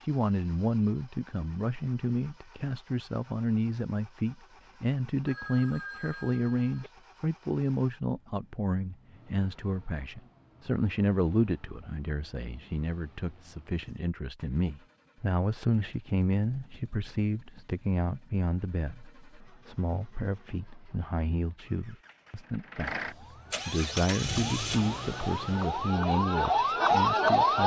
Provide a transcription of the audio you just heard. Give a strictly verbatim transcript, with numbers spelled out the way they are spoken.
She wanted in one mood to come rushing to me, to cast herself on her knees at my feet, and to declaim a carefully arranged, frightfully emotional outpouring as to her passion. Certainly she never alluded to it. I dare say she never took sufficient interest in me. Now, as soon as she came in, she perceived, sticking out beyond the bed, a small pair of feet in high-heeled shoes. Instant fact. The desire to deceive the person with whom one lives, and to